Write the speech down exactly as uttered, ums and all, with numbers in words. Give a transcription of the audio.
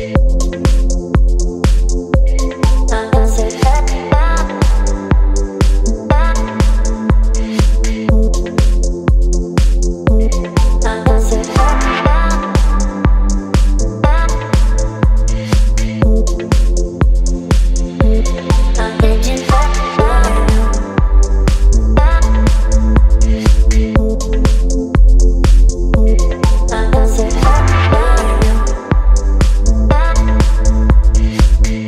(no speech)